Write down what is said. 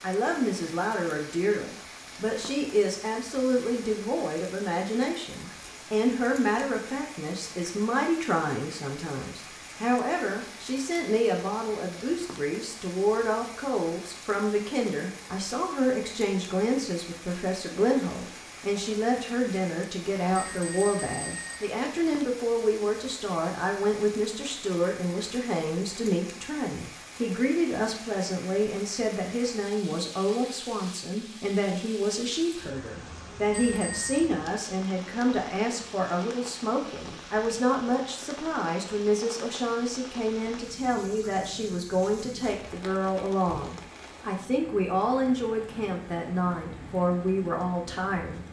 I love Mrs. Louderer dearly, but she is absolutely devoid of imagination, and her matter-of-factness is mighty trying sometimes. However, she sent me a bottle of goose grease to ward off colds from the kinder. I saw her exchange glances with Professor Glenholdt, and she left her dinner to get out her war bag. The afternoon before we were to start, I went with Mr. Stewart and Mr. Haynes to meet the train. He greeted us pleasantly and said that his name was Olaf Swanson and that he was a sheep herder, that he had seen us and had come to ask for a little smoking. I was not much surprised when Mrs. O'Shaughnessy came in to tell me that she was going to take the girl along. I think we all enjoyed camp that night, for we were all tired.